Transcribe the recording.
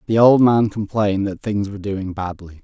The old man complained that things were doing badly.